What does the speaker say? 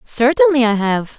Certainly I have.